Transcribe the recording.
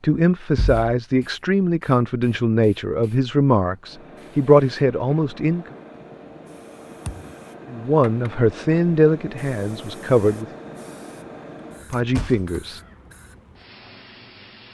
To emphasize the extremely confidential nature of his remarks, he brought his head almost in. One of her thin, delicate hands was covered with podgy fingers.